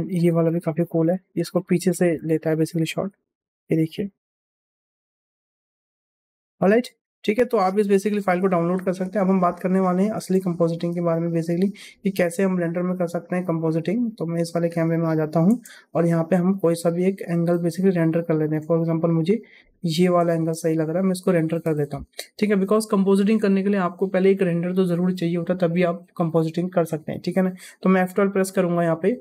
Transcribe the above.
ये वाला भी काफ़ी कूल है, इसको पीछे से लेता है बेसिकली शॉट, ये देखिए। ऑलराइट, ठीक है, तो आप इस बेसिकली फाइल को डाउनलोड कर सकते हैं। अब हम बात करने वाले हैं असली कंपोजिटिंग के बारे में, बेसिकली कि कैसे हम ब्लेंडर में कर सकते हैं कंपोजिटिंग। तो मैं इस वाले कैमरे में आ जाता हूं और यहाँ पे हम कोई सा भी एक एंगल बेसिकली रेंडर कर लेते हैं। फॉर एग्जांपल मुझे ये वाला एंगल सही लग रहा है, मैं इसको रेंडर कर देता हूँ, ठीक है। बिकॉज कंपोजिटिंग करने के लिए आपको पहले एक रेंडर तो जरूर चाहिए होता है, तभी आप कंपोजिटिंग कर सकते हैं, ठीक है ना। तो मैं F12 प्रेस करूंगा यहाँ पे